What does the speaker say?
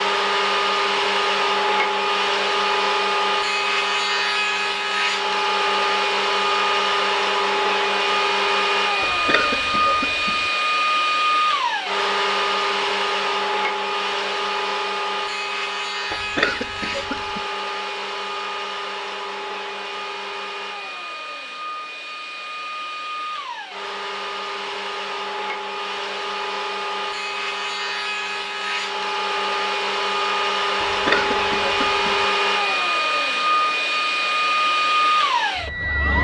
(no speech)